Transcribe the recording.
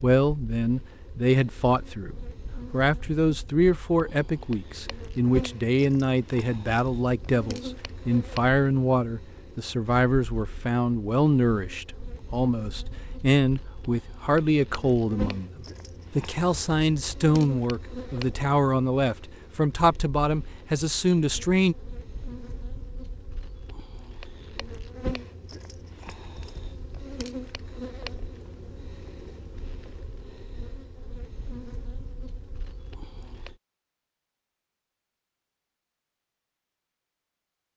Well, then, they had fought through. For after those 3 or 4 epic weeks, in which day and night they had battled like devils, in fire and water, the survivors were found well nourished, almost, and with hardly a cold among them. The calcined stonework of the tower on the left, from top to bottom, has assumed a strange...